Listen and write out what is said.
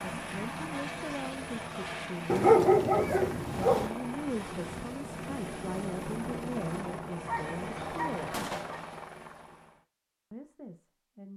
looked around his picture. He knew the sun's kite flying up in the air was going to clear. What is this? And